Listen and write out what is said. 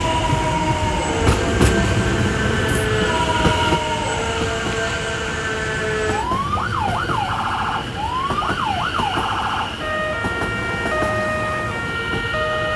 (no speech)